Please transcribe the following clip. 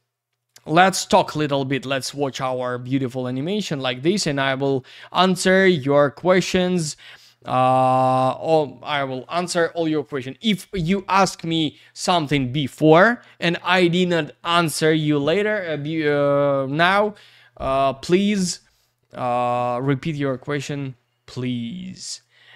let's talk a little bit. Let's watch our beautiful animation like this, and I will answer your questions. I will answer all your questions. If you ask me something before and I did not answer you later, now, please repeat your question, please.